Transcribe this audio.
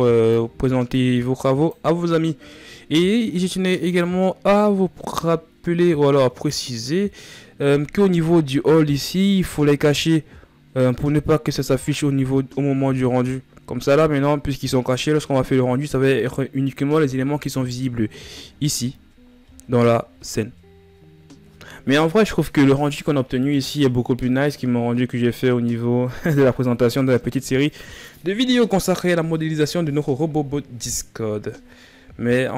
présenter vos travaux à vos amis. Et je tenais également à vous rappeler ou alors à préciser qu'au niveau du hall ici, il faut les cacher pour ne pas que ça s'affiche au moment du rendu. Comme ça là maintenant, puisqu'ils sont cachés, lorsqu'on va faire le rendu, ça va être uniquement les éléments qui sont visibles ici dans la scène. Mais en vrai, je trouve que le rendu qu'on a obtenu ici est beaucoup plus nice que mon rendu que j'ai fait au niveau de la présentation de la petite série de vidéos consacrée à la modélisation de notre robot Discord. Mais